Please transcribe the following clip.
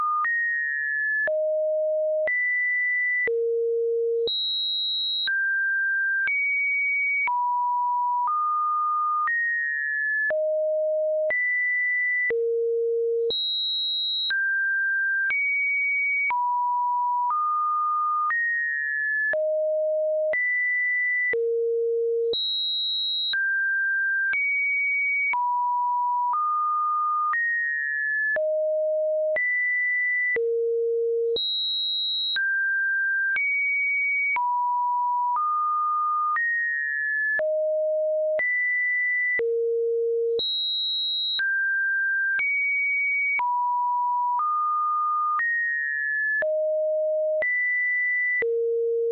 (no speech)